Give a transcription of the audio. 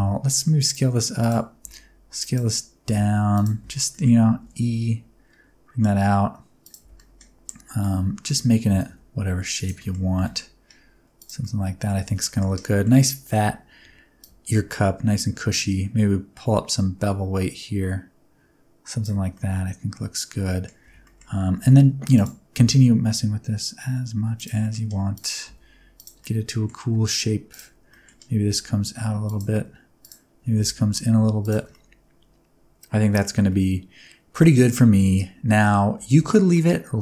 Let's scale this up, scale this down, just, you know, E, bring that out. Just making it whatever shape you want. Something like that I think is going to look good. Nice fat ear cup, nice and cushy. Maybe pull up some bevel weight here. Something like that I think looks good. And then, you know, continue messing with this as much as you want. Get it to a cool shape. Maybe this comes out a little bit. Maybe this comes in a little bit. I think that's going to be pretty good for me. Now, you could leave it